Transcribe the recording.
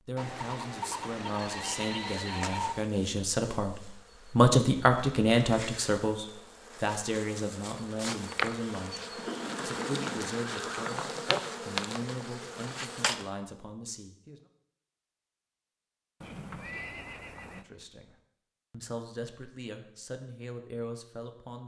There are thousands of square miles of sandy desert in Africa and Asia set apart. Much of the Arctic and Antarctic circles, vast areas of mountain land and frozen marsh, secluded reserves of forest, and innumerable unfrequented lines upon the sea. Interesting. Themselves desperately, a sudden hail of arrows fell upon